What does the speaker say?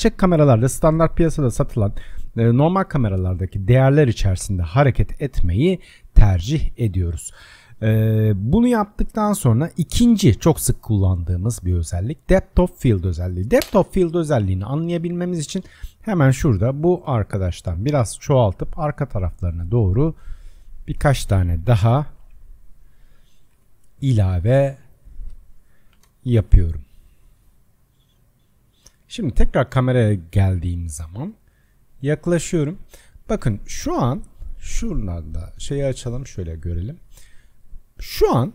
Gerçek kameralarda standart piyasada satılan normal kameralardaki değerler içerisinde hareket etmeyi tercih ediyoruz. Bunu yaptıktan sonra ikinci çok sık kullandığımız bir özellik Depth of Field özelliği. Depth of Field özelliğini anlayabilmemiz için hemen şurada bu arkadaştan biraz çoğaltıp arka taraflarına doğru birkaç tane daha ilave yapıyorum. Şimdi tekrar kameraya geldiğim zaman yaklaşıyorum. Bakın şu an şuradan da şeyi açalım, şöyle görelim. Şu an